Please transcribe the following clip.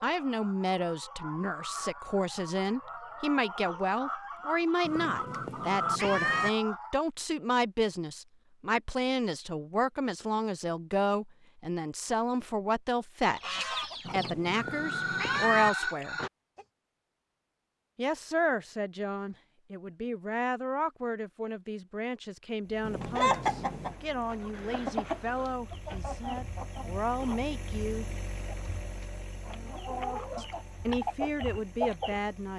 I have no meadows to nurse sick horses in. He might get well, or he might not. That sort of thing don't suit my business. My plan is to work them as long as they'll go, and then sell them for what they'll fetch, at the knackers or elsewhere. Yes, sir, said John. It would be rather awkward if one of these branches came down upon us. Get on, you lazy fellow, he said, or I'll make you. And he feared it would be a bad night.